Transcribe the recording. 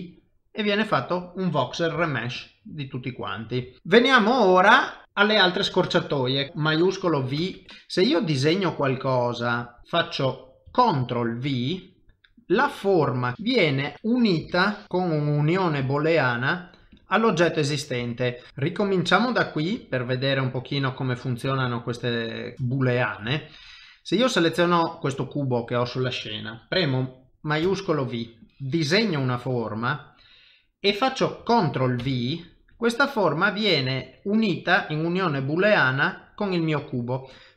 e viene fatto un voxel remesh di tutti quanti. Veniamo ora alle altre scorciatoie, maiuscolo V. Se io disegno qualcosa, faccio CTRL V, la forma viene unita con un'unione booleana all'oggetto esistente. Ricominciamo da qui per vedere un pochino come funzionano queste booleane. Se io seleziono questo cubo che ho sulla scena, premo maiuscolo V, disegno una forma e faccio CTRL V, questa forma viene unita in unione booleana con il mio cubo.